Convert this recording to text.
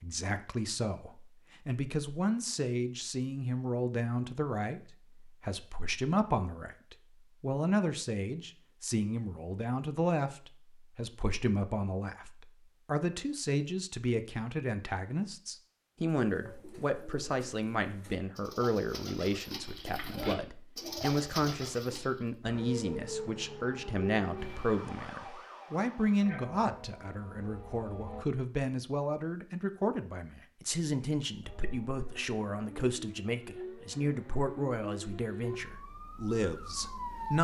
Exactly so. And because one sage, seeing him roll down to the right, has pushed him up on the right, while another sage, seeing him roll down to the left, has pushed him up on the left. Are the two sages to be accounted antagonists? He wondered what precisely might have been her earlier relations with Captain Blood, and was conscious of a certain uneasiness which urged him now to probe the matter. Why bring in God to utter and record what could have been as well uttered and recorded by man? It's his intention to put you both ashore on the coast of Jamaica, as near to Port Royal as we dare venture. Lives.